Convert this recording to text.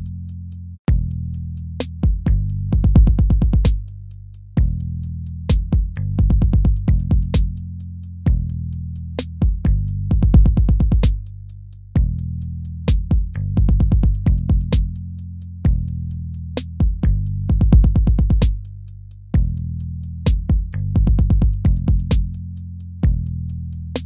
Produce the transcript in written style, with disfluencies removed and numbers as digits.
(no speech)